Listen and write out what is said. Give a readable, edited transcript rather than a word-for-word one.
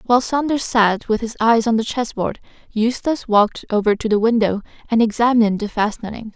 While Saunders sat with his eyes on the chessboard, Eustace walked over to the window and examined the fastening.